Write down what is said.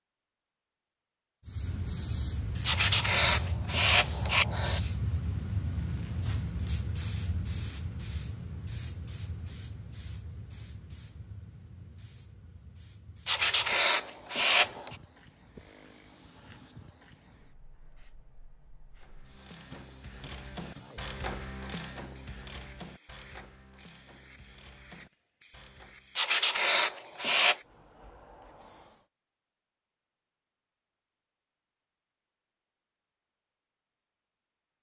(no speech)